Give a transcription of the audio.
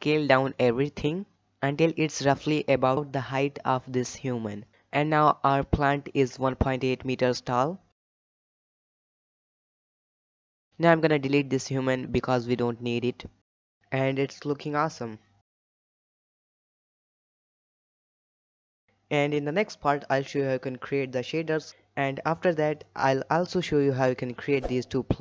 scale down everything until it's roughly about the height of this human. And now our plant is 1.8 meters tall. Now I'm gonna delete this human because we don't need it. And it's looking awesome. And in the next part, I'll show you how you can create the shaders. And after that, I'll also show you how you can create these two